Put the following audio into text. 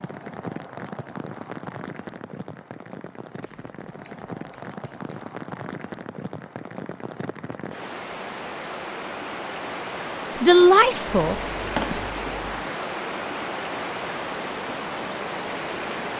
Delightful.